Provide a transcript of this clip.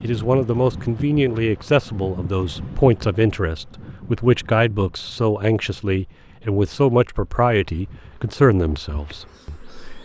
It is one of the most conveniently accessible of those points of interest with which guidebooks so anxiously and with so much propriety concern themselves.